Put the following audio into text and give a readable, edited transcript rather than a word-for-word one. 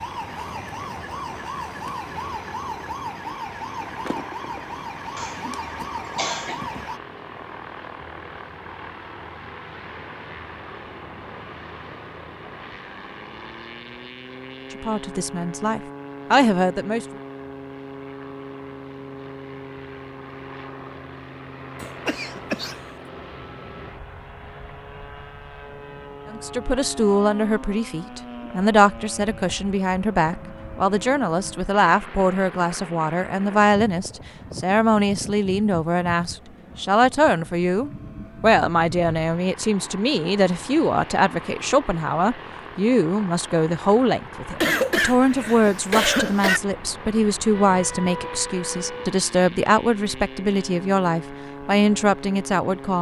Part of this man's life. I have heard that most... Youngster put a stool under her pretty feet, and the doctor set a cushion behind her back, while the journalist, with a laugh, poured her a glass of water, and the violinist ceremoniously leaned over and asked, "Shall I turn for you?" "Well, my dear Naomi, it seems to me that if you are to advocate Schopenhauer, you must go the whole length with him." A torrent of words rushed to the man's lips, but he was too wise to make excuses, to disturb the outward respectability of your life by interrupting its outward calm.